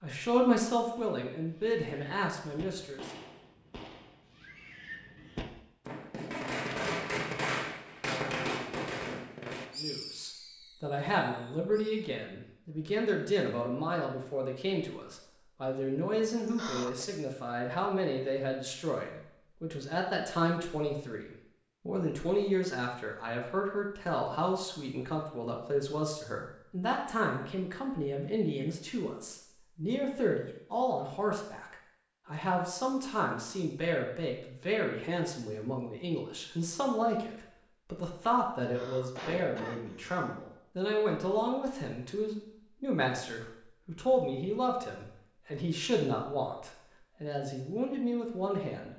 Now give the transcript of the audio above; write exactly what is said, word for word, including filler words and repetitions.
I showed myself willing, and bid him ask my mistress. News that I had my liberty again. They began their din about a mile before they came to us. By their noise and whooping they signified how many they had destroyed, which was at that time twenty-three. More than twenty years after, I have heard her tell how sweet and comfortable that place was to her. In that time came a company of Indians to us, near thirty, all on horseback. I have sometimes seen bear baked very handsomely among the English, and some like it, but the thought that it was bear made me tremble. Then I went along with him to his new master, who told me he loved him, and he should not want; and as he wounded me with one hand,